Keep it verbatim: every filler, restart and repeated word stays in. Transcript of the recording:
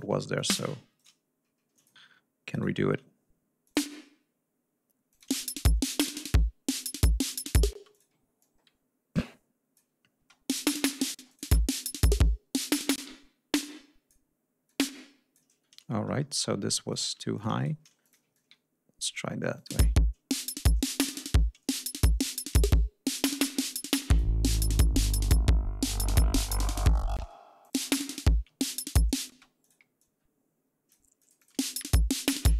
was there, so can redo it. All right, so this was too high. Let's try that way.